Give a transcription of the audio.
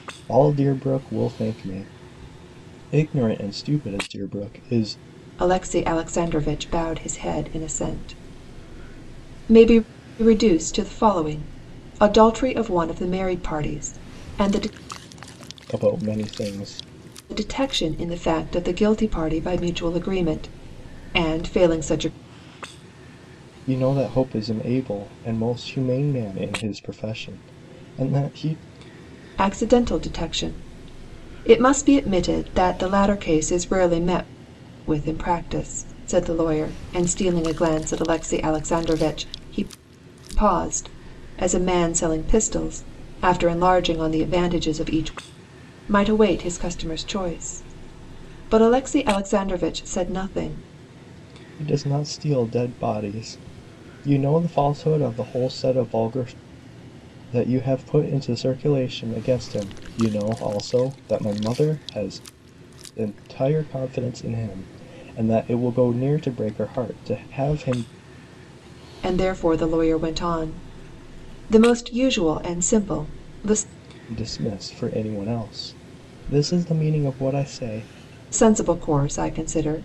All Deerbrook will thank me. Ignorant and stupid as Deerbrook is..." Alexey Alexandrovitch bowed his head in assent. "May be reduced to the following: adultery of one of the married parties, and the about many things. The detection in the fact of the guilty party by mutual agreement, and failing such a..." "You know that Hope is an able and most humane man in his profession, and that he..." "Accidental detection. It must be admitted that the latter case is rarely met with in practice," said the lawyer, and stealing a glance at Alexey Alexandrovitch, he paused, as a man selling pistols, after enlarging on the advantages of each, might await his customer's choice. But Alexey Alexandrovitch said nothing. "He does not steal dead bodies. You know the falsehood of the whole set of vulgar that you have put into circulation against him. You know, also, that my mother has entire confidence in him, and that it will go near to break her heart to have him..." And therefore the lawyer went on. "The most usual and simple, the..." "Dismissed for anyone else. This is the meaning of what I say." "Sensible course, I consider,